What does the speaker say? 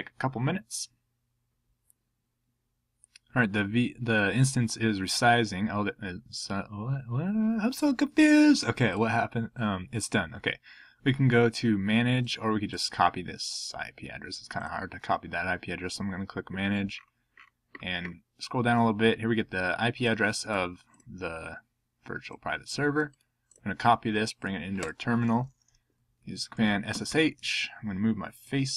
a couple minutes. Alright, the instance is resizing. Oh, what? I'm so confused. Okay, what happened? It's done. Okay, we can go to manage, or we could just copy this IP address. It's kind of hard to copy that IP address, so I'm going to click manage and scroll down a little bit. Here we get the IP address of the virtual private server. I'm going to copy this, bring it into our terminal. Use the command SSH. I'm going to move my face